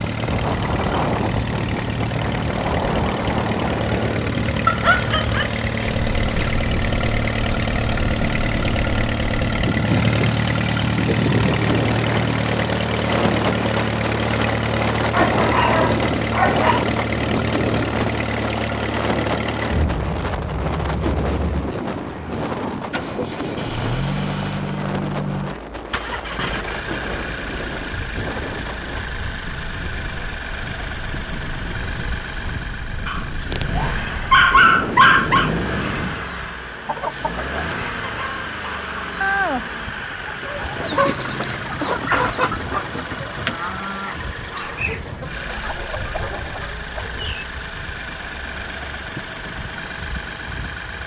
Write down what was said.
(no speech)